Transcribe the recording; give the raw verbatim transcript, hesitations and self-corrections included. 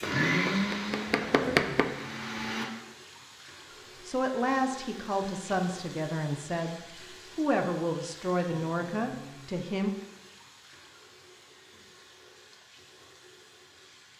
So at last he called his sons together and said, "Whoever will destroy the Norka, to him